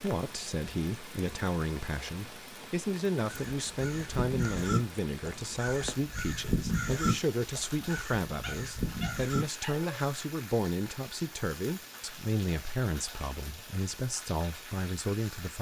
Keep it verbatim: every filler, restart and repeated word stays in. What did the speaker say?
"What," said he, in a towering passion, "isn't it enough that you spend your time and money in vinegar to sour sweet peaches, and your sugar to sweeten crab apples, that you must turn the house you were born in topsy-turvy?" "It's mainly a parent's problem, and is best solved by resorting to the